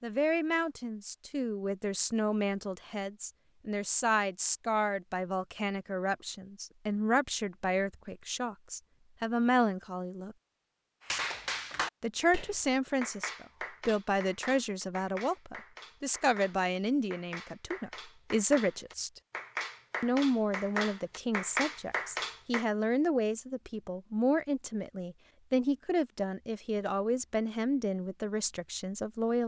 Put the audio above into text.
The very mountains, too, with their snow-mantled heads and their sides scarred by volcanic eruptions and ruptured by earthquake shocks, have a melancholy look. The Church of San Francisco, built by the treasures of Atahualpa, discovered by an Indian named Catuna, is the richest. No more than one of the king's subjects, he had learned the ways of the people more intimately than he could have done if he had always been hemmed in with the restrictions of loyalty.